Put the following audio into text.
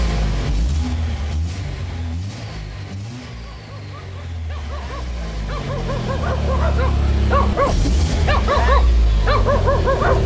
(no speech)